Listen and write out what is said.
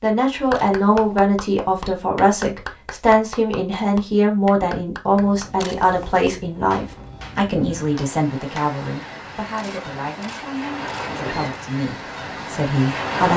The natural and normal vanity of the thoracic stands him in hand here more than in almost any other place in life. I can easily descend with the cavalry, but how to get the wagons from him is a puzzle to me, said he.